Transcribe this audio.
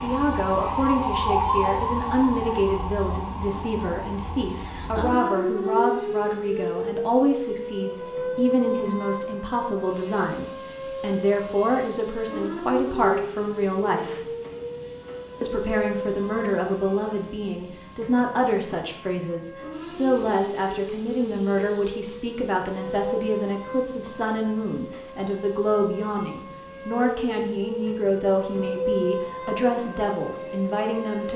Iago, according to Shakespeare, is an unmitigated villain, deceiver, and thief, a robber who robs Rodrigo and always succeeds even in his most impossible designs, and therefore is a person quite apart from real life. Those preparing for the murder of a beloved being does not utter such phrases. Still less, after committing the murder, would he speak about the necessity of an eclipse of sun and moon, and of the globe yawning. Nor can he, Negro though he may be, address devils, inviting them to